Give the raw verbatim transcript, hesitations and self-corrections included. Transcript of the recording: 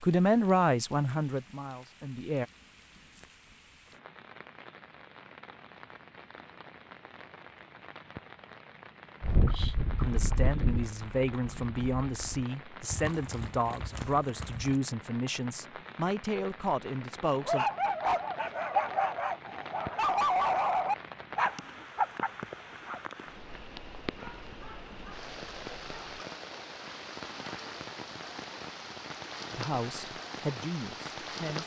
Could a man rise one hundred miles in the air? Understanding these vagrants from beyond the sea, descendants of dogs, brothers to Jews and Phoenicians, my tail caught in the spokes of... the house had genius, hence